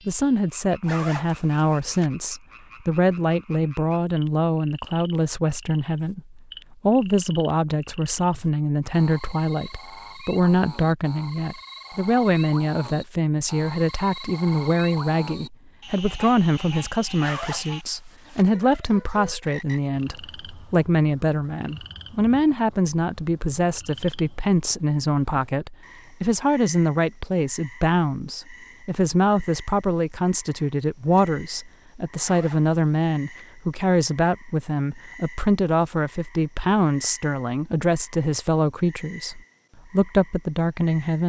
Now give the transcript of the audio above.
The sun had set more than half an hour since. The red light lay broad and low in the cloudless western heaven. All visible objects were softening in the tender twilight, but were not darkening yet. The railway mania of that famous year had attacked even the wary Wragge, had withdrawn him from his customary pursuits, and had left him prostrate in the end, like many a better man. When a man happens not to be possessed of 50 pence in his own pocket, if his heart is in the right place, it bounds. If his mouth is properly constituted, it waters at the sight of another man who carries about with him a printed offer of £50 sterling addressed to his fellow creatures. Looked up at the darkening heaven